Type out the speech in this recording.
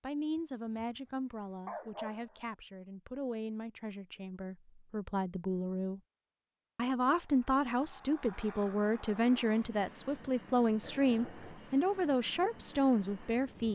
"By means of a magic umbrella which I have captured and put away in my treasure chamber," replied the Boolooroo. "I have often thought how stupid people were to venture into that swiftly flowing stream and over those sharp stones with bare feet.